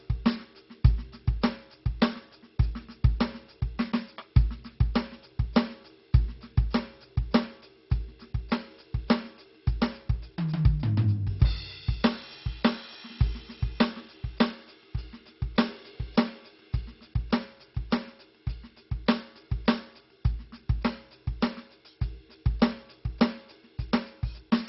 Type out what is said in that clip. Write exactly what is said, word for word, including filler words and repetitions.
(no speech)